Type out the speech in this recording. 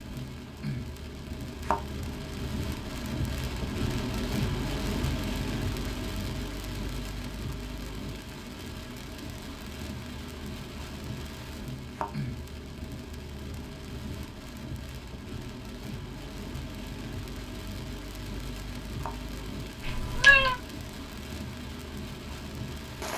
(no speech)